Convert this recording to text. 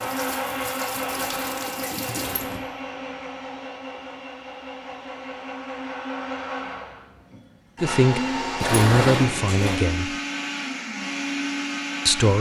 To think it will never be fine again. Story